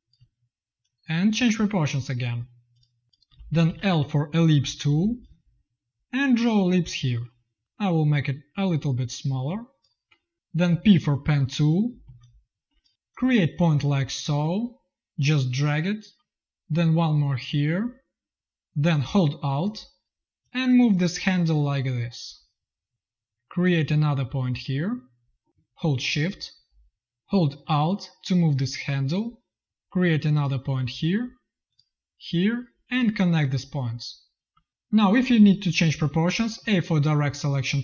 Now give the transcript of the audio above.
and change proportions again. Then L for ellipse tool and draw ellipse here. I will make it a little bit smaller. Then P for pen tool, create point like so, just drag it, then one more here, then hold Alt and move this handle like this. Create another point here, hold Shift, hold Alt to move this handle, create another point here, here, and connect these points. Now if you need to change proportions, A for direct selection